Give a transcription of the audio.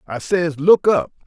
I says, look up.